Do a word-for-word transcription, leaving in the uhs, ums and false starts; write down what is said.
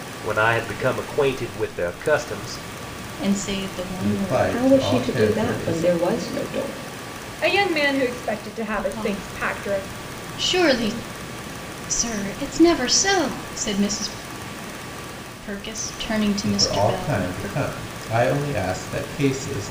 when I had become acquainted with their customs. And saved the one. How was she to do that when there was no door? A young man who expected to have his things packed right. Surely, sir, it's never so, said Missus Purkis, turning to Mister Bell. For all time to come. I only ask that cases